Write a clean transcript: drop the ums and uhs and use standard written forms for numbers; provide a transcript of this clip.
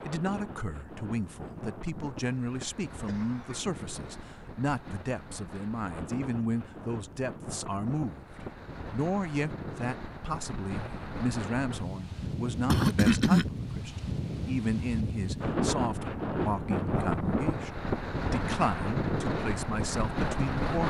It did not occur to Wingfold that people generally speak from the surfaces, not the depths of their minds, even when those depths are moved. Nor yet that possibly Mrs. Ramshorn was not the best type of a Christian, even in his soft-walking congregation. Decline to place myself between the poor